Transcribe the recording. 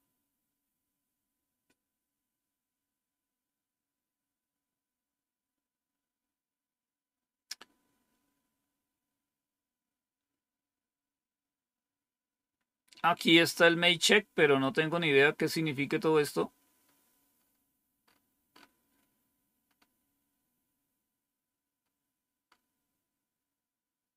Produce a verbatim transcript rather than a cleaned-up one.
Aquí está el May Check, pero no tengo ni idea qué signifique todo esto.